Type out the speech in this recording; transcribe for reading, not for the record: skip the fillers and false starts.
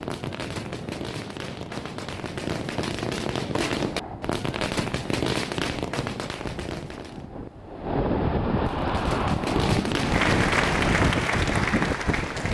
(no speech)